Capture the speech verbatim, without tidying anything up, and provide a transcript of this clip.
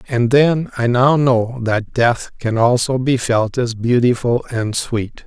And then I now know that death can also be felt as beautiful and sweet.